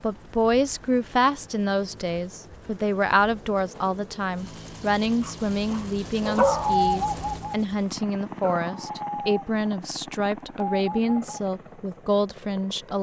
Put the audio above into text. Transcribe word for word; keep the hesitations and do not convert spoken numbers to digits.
But boys grew fast in those days, for they were out of doors all the time, running, swimming, leaping on skis, and hunting in the forest. Apron of striped Arabian silk with gold fringe, a